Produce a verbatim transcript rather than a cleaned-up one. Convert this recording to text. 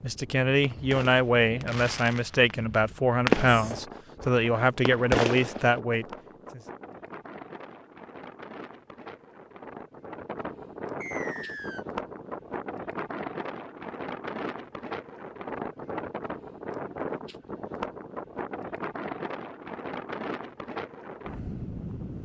Mister Kennedy, you and I weigh, unless I am mistaken, about four hundred pounds, so that you'll have to get rid of at least that weight. Since